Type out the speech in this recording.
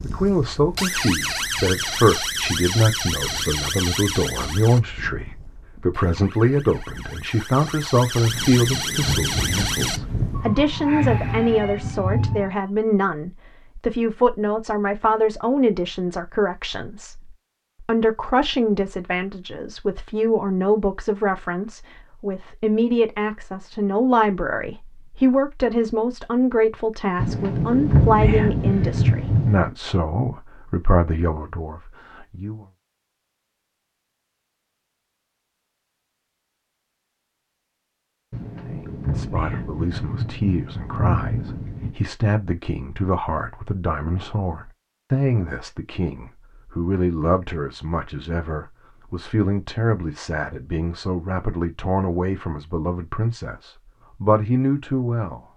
The queen was so confused that at first she did not notice another little door in the orange tree, but presently it opened, and she found herself in a field of thistles and nettles. Additions of any other sort there have been none. The few footnotes are my father's own additions or corrections. Under crushing disadvantages, with few or no books of reference, with immediate access to no library, he worked at his most ungrateful task with unflagging industry. Not so, replied the yellow dwarf. You are in spite of Bellissima's tears and cries. He stabbed the king to the heart with a diamond sword. Saying this, the king, who really loved her as much as ever, was feeling terribly sad at being so rapidly torn away from his beloved princess. But he knew too well